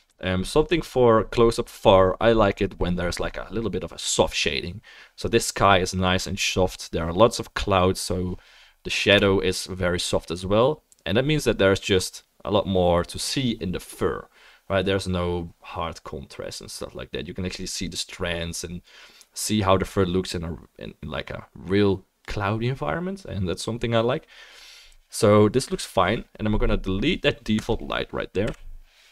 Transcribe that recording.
Something for close-up far, I like it when there's like a little bit of a soft shading. So this sky is nice and soft. There are lots of clouds, so the shadow is very soft as well. And that means that there's just a lot more to see in the fur, right? There's no hard contrast and stuff like that. You can actually see the strands and see how the fur looks in like a real cloudy environment, and that's something I like. So this looks fine, and I'm gonna delete that default light right there.